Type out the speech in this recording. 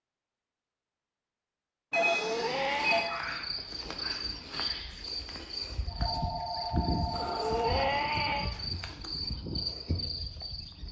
(no speech)